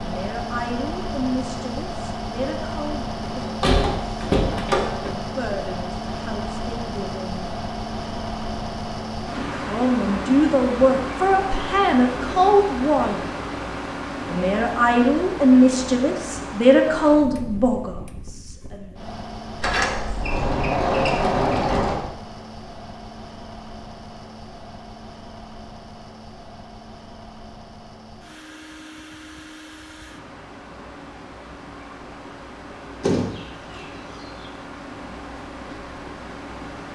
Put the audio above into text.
There are iron in the stones. There are cold burdens the house they live in. Come and do the work for a pan of cold water. And there are idle and mischievous. There are called boggarts.